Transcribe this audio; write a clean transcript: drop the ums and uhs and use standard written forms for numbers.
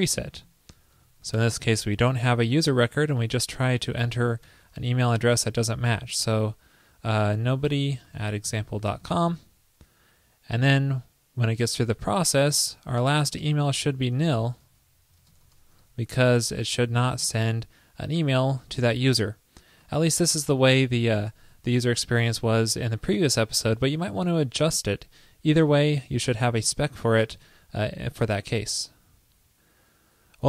reset. So in this case, we don't have a user record, and we just try to enter an email address that doesn't match. So nobody@example.com, and then when it gets through the process, our last email should be nil because it should not send an email to that user. At least this is the way the user experience was in the previous episode, but you might want to adjust it. Either way, you should have a spec for it for that case.